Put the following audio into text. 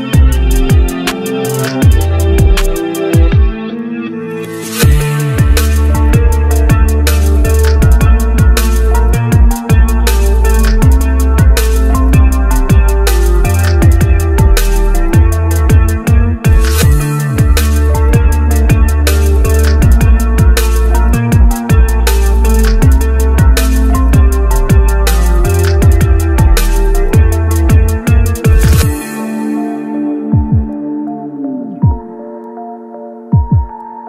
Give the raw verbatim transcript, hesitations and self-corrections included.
(no speech)